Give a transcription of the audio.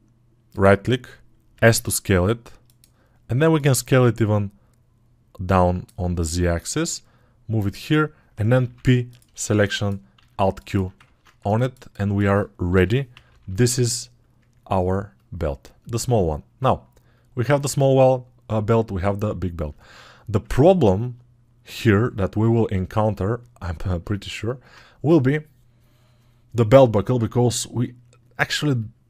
right click, S to scale it, and then we can scale it even down on the Z-axis, move it here, and then P selection, Alt Q on it, and we are ready. This is our belt, the small one. Now, we have the small belt, we have the big belt. The problem here that we will encounter, I'm pretty sure, will be the belt buckle, because we actually